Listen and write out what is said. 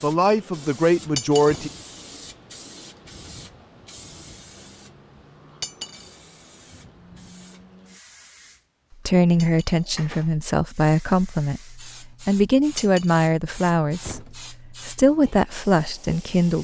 The life of the great majority. Turning her attention from himself by a compliment, and beginning to admire the flowers, still with that flushed and kindled